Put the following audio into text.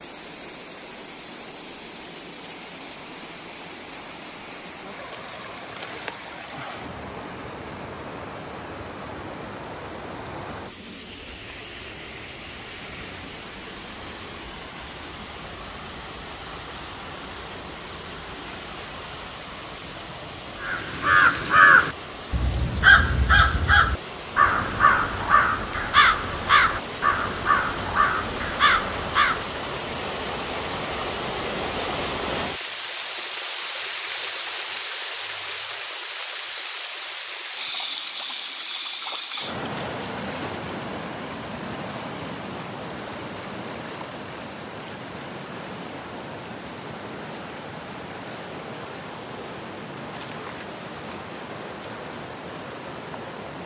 (no speech)